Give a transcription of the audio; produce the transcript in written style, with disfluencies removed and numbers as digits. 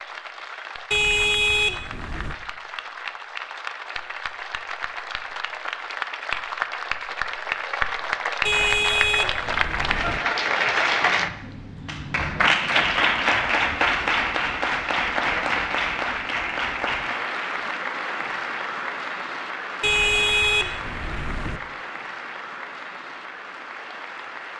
(no speech)